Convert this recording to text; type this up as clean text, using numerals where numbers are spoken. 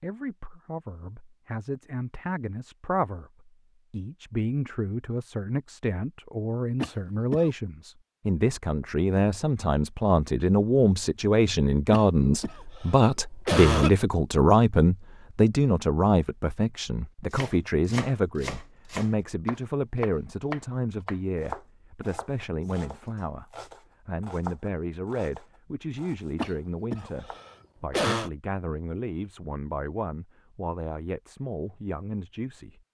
Every proverb has its antagonist proverb, each being true to a certain extent or in certain relations. In this country, they are sometimes planted in a warm situation in gardens, but, being difficult to ripen, they do not arrive at perfection. The coffee tree is an evergreen and makes a beautiful appearance at all times of the year, but especially when in flower, and when the berries are red, which is usually during the winter. By carefully gathering the leaves one by one, while they are yet small, young and juicy.